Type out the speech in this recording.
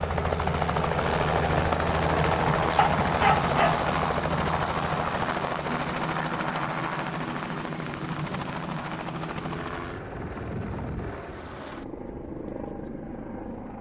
(no speech)